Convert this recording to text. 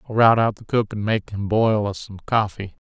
I'll rout out the cook and make him boil us some coffee.